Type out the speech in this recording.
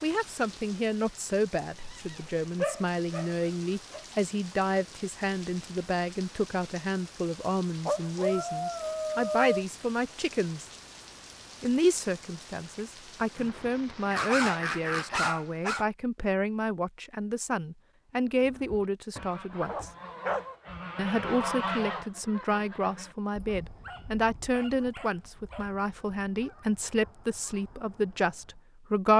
"We have something here not so bad," said the German, smiling knowingly, as he dived his hand into the bag and took out a handful of almonds and raisins. "I buy these for my chickens." In these circumstances, I confirmed my own idea as to our way by comparing my watch and the sun, and gave the order to start at once. I had also collected some dry grass for my bed, and I turned in at once with my rifle handy and slept the sleep of the just, regardless